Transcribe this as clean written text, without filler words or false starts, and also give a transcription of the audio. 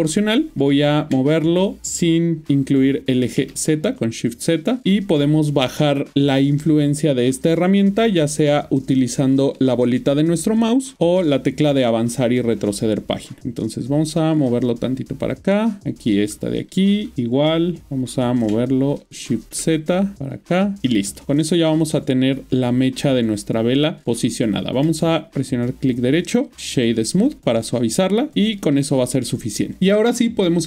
proporcional. Voy a moverlo sin incluir el eje Z con Shift Z y podemos bajar la influencia de esta herramienta, ya sea utilizando la bolita de nuestro mouse o la tecla de avanzar y retroceder página. Entonces vamos a moverlo tantito para acá, aquí esta de aquí, igual vamos a moverlo Shift Z para acá y listo. Con eso ya vamos a tener la mecha de nuestra vela posicionada. Vamos a presionar clic derecho, Shade Smooth para suavizarla y con eso va a ser suficiente. Y ahora sí podemos